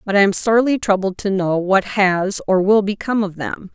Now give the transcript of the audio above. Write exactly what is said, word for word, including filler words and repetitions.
but I am sorely troubled to know what has or will become of them.